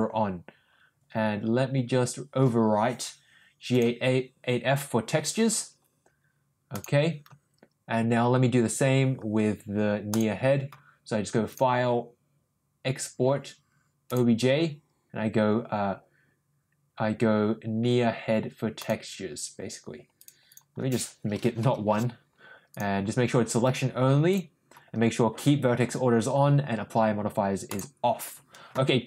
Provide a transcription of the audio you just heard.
on. And let me just overwrite G8F for textures. Okay, and now let me do the same with the Nia head. So I just go File, Export, OBJ, and I go Nia head for textures, basically. Let me just make it not one, and just make sure it's selection only, and make sure keep vertex orders on and apply modifiers is off. Okay.